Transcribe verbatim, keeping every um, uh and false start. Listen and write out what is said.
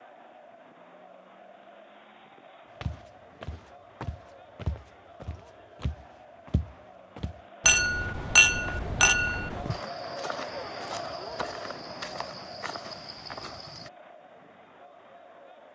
(no speech)